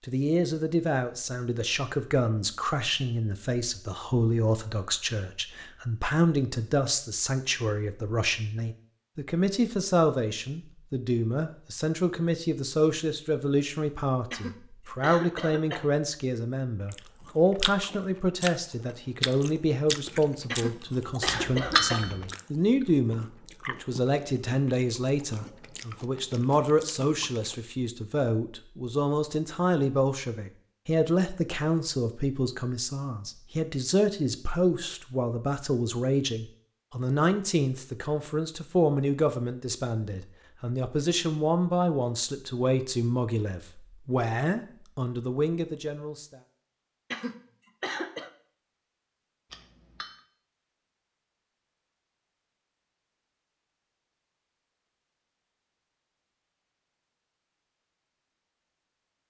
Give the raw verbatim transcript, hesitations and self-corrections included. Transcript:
To the ears of the devout sounded the shock of guns crashing in the face of the Holy Orthodox Church and pounding to dust the sanctuary of the Russian nation. The Committee for Salvation, the Duma, the Central Committee of the Socialist Revolutionary Party, proudly claiming Kerensky as a member, all passionately protested that he could only be held responsible to the Constituent Assembly. The new Duma, which was elected ten days later, and for which the moderate socialists refused to vote, was almost entirely Bolshevik. He had left the Council of People's Commissars. He had deserted his post while the battle was raging. On the nineteenth, the conference to form a new government disbanded, and the opposition one by one slipped away to Mogilev, where, under the wing of the General Staff,